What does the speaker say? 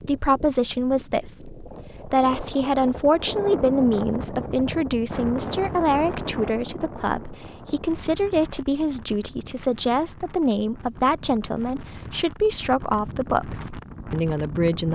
The proposition was this, that as he had unfortunately been the means of introducing Mr. Alaric Tudor to the club, he considered it to be his duty to suggest that the name of that gentleman should be struck off the books. On the bridge in